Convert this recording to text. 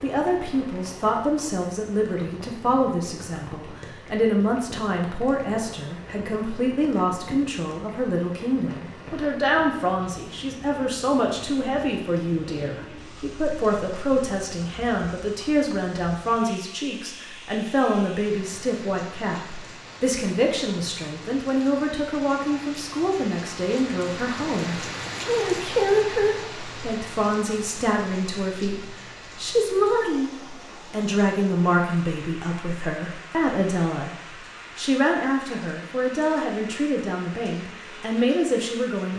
The other pupils thought themselves at liberty to follow this example, and in a month's time poor Esther had completely lost control of her little kingdom. "Put her down, Phronsie. She's ever so much too heavy for you, dear." He put forth a protesting hand, but the tears ran down Phronsie's cheeks and fell on the baby's stiff white cap. This conviction was strengthened when he overtook her walking from school the next day and drove her home. "Can I carry her?" begged Phronsie, staggering to her feet. "She's mine," and dragging the Markham baby up with her. At Adela. She ran after her, for Adela had retreated down the bank and made as if she were going